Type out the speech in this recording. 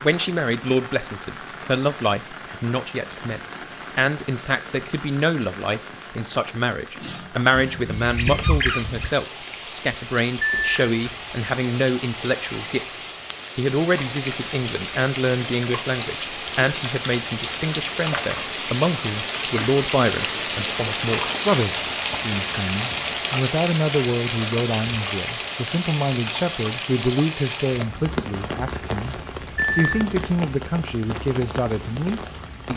When she married Lord Blessington, her love life had not yet commenced, and, in fact, there could be no love life in such a marriage with a man much older than herself, scatterbrained, showy, and having no intellectual gifts. He had already visited England and learned the English language, and he had made some distinguished friends there, among whom were Lord Byron and Thomas More. "Rubbish," screamed Fanny, and without another word he rode on his way. The simple-minded shepherd, who believed her story implicitly, asked him, "Do you think the king of the country would give his daughter to me?"